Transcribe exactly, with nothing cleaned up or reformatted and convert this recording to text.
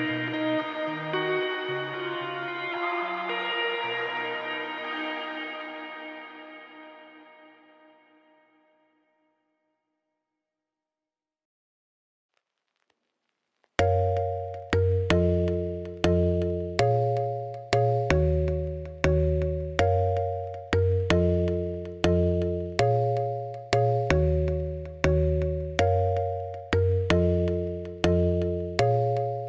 (no speech)